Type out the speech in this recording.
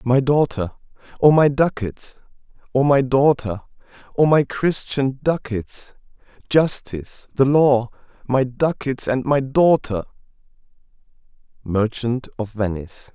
My daughter, oh my ducats, oh my daughter, oh my Christian ducats, justice, the law, my ducats and my daughter. Merchant of Venice.